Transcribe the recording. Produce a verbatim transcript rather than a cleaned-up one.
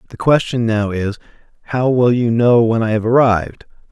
The question now is, how will you know when I have arrived?